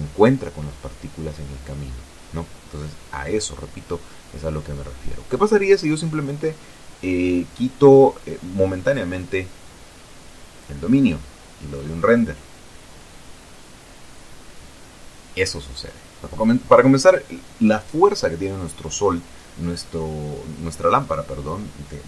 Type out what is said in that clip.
encuentra con las partículas en el camino, ¿no? Entonces a eso, repito, es a lo que me refiero. ¿Qué pasaría si yo simplemente quito momentáneamente el dominio y le doy un render? Eso sucede. Para comenzar, la fuerza que tiene nuestra lámpara,